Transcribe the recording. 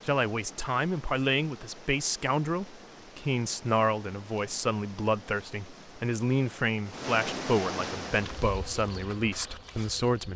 Shall I waste time in parleying with this base scoundrel? Kane snarled in a voice suddenly bloodthirsty, and his lean frame flashed forward like a bent bow suddenly released from the swordsman.